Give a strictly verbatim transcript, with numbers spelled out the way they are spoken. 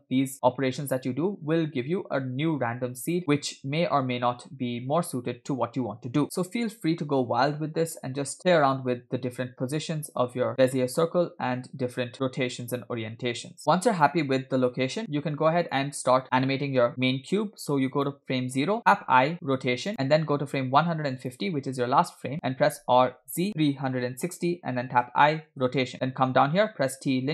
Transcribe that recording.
these operations that you do will give you a new random seed, which may or may not be more suited to what you want to do. So feel free to go wild with this and just play around with the different positions of your Bezier circle and different rotations and orientations. Once you're happy with the location, you can go ahead and start animating your main cube. So you go to frame zero, tap I rotation, and then go to frame one hundred fifty, which is your last frame, and press R Z three hundred sixty, and then tap I rotation. Then come down here, press T